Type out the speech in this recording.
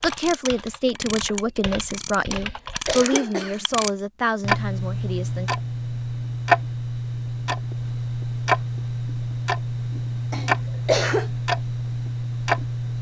Look carefully at the state to which your wickedness has brought you. Believe me, your soul is 1,000 times more hideous than...